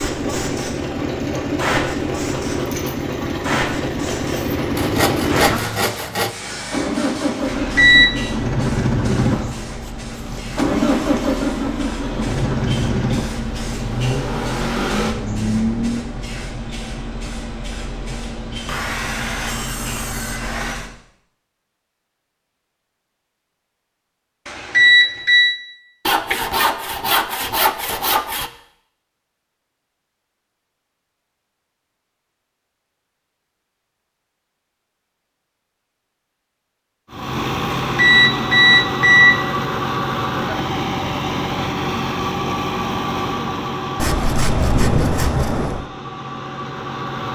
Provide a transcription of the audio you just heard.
(no speech)